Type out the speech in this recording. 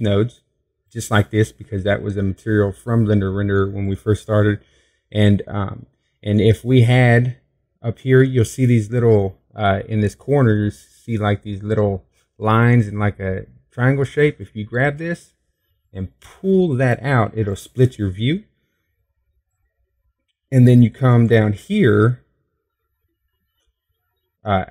nodes just like this, because that was a material from Blender Renderer when we first started. And if we had up here, you'll see these little in this corner, you see like these little lines in like a triangle shape. If you grab this and pull that out, it'll split your view. And then you come down here